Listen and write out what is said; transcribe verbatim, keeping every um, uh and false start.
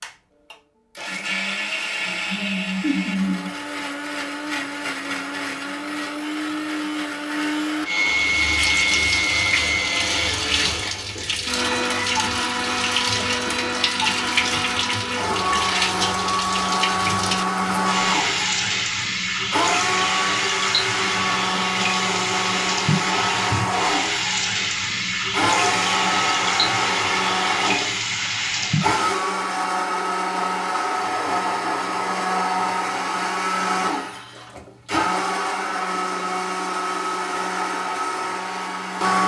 (no speech)